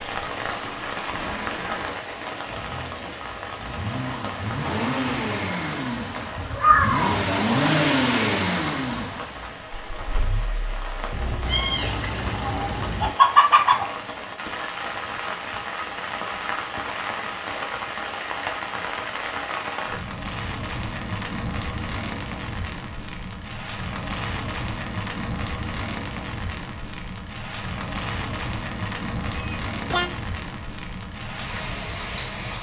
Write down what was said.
(no speech)